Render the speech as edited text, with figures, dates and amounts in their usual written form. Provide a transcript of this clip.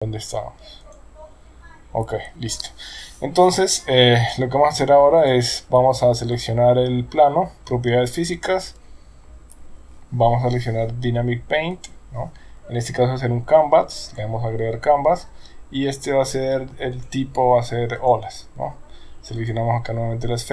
¿Dónde estamos? Ok, listo. Entonces lo que vamos a hacer ahora es, vamos a seleccionar el plano, propiedades físicas, vamos a seleccionar Dynamic Paint, ¿no? En este caso va a ser un canvas, le vamos a agregar canvas y este va a ser, el tipo va a ser olas, ¿no? Seleccionamos acá nuevamente la esfera.